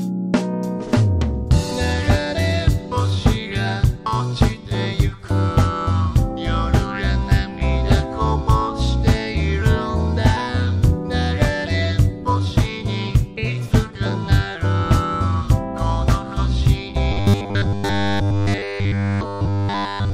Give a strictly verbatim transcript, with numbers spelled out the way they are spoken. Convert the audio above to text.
(no speech)